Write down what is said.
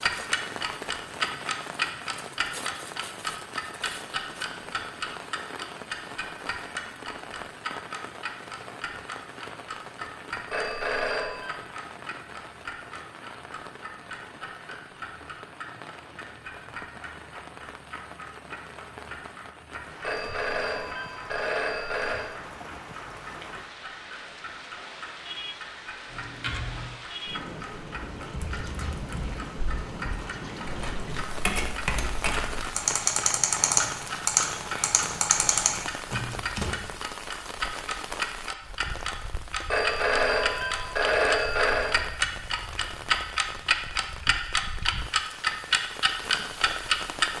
(no speech)